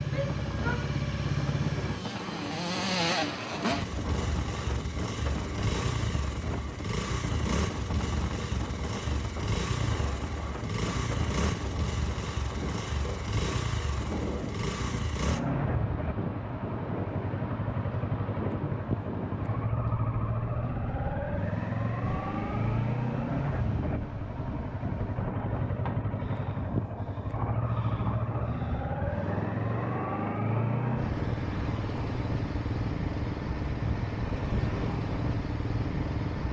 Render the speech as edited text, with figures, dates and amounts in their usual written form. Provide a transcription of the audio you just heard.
(no speech)